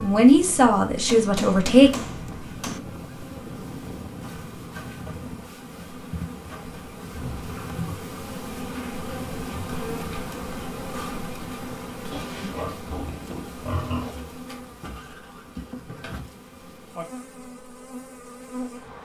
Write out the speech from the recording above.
When he saw that she was about to overtake,